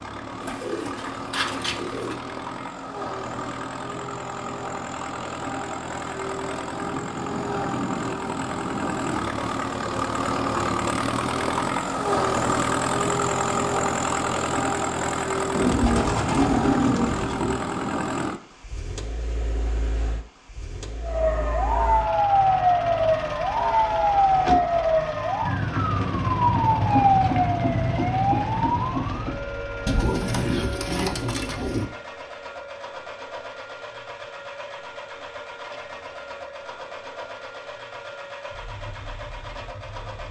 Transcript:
(no speech)